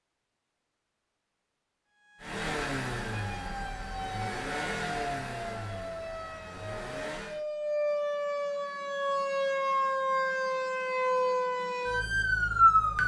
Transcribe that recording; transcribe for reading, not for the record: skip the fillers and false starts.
(no speech)